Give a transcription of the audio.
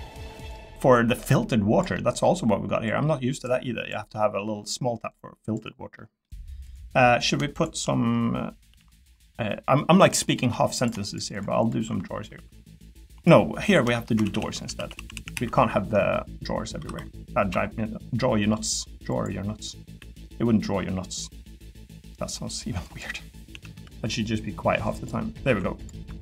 For the filtered water, that's also what we got here. I'm not used to that either. You have to have a little small tap for filtered water. Should we put some... I'm like speaking half sentences here, but I'll do some drawers here. No, here we have to do doors instead. We can't have the drawers everywhere. That drive me. Draw your nuts. Draw your nuts. It wouldn't draw your nuts. That sounds even weird. That should just be quiet half the time. There we go.